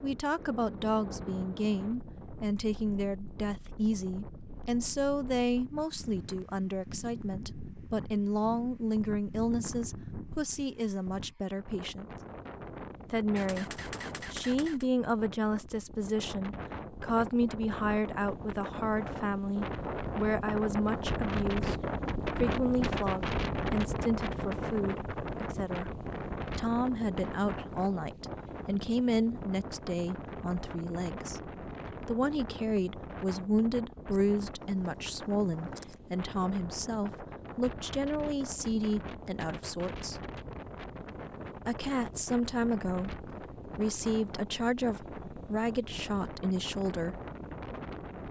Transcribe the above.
We talk about dogs being game and taking their death easy, and so they mostly do under excitement, but in long, lingering illnesses, Pussy is a much better patient, said Mary. She, being of a jealous disposition, caused me to be hired out with a hard family, where I was much abused, frequently flogged, and stinted for food, etc. Tom had been out all night, and came in next day on 3 legs. The one he carried was wounded, bruised, and much swollen, and Tom himself looked generally seedy and out of sorts. A cat some time ago received a charge of ragged shot in his shoulder.